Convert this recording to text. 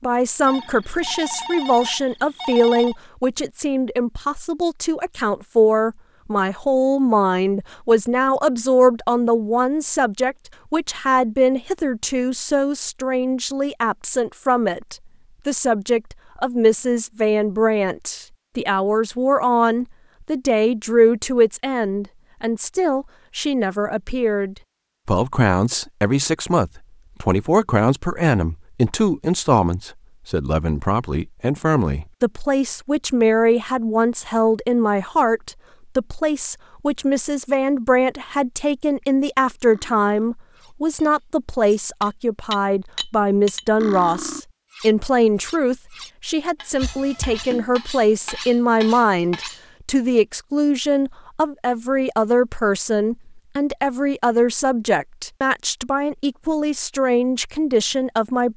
by some capricious revulsion of feeling which it seemed impossible to account for, my whole mind was now absorbed on the one subject which had been hitherto so strangely absent from it, the subject of Mrs. Van Brandt. The hours wore on, the day drew to its end, and still she never appeared. 12 crowns every 6 months, 24 crowns per annum, in 2 installments, said Levin promptly and firmly. The place which Mary had once held in my heart, the place which Mrs. Van Brandt had taken in the after-time, was not the place occupied by Miss Dunross. In plain truth, she had simply taken her place in my mind, to the exclusion of every other person and every other subject, matched by an equally strange condition of my